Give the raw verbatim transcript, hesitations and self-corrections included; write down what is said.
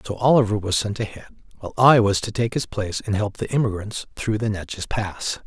so Oliver was sent ahead, while I was to take his place and help the immigrants through the Neches Pass.